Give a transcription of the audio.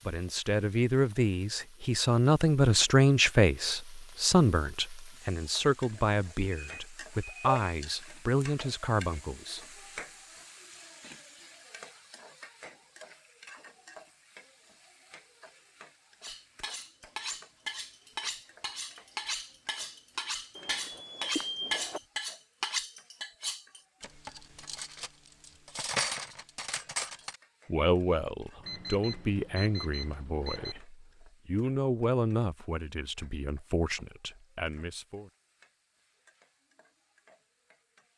But instead of either of these, he saw nothing but a strange face, sunburnt and encircled by a beard, with eyes brilliant as carbuncles. Well, well, don't be angry, my boy. You know well enough what it is to be unfortunate and misfortunate.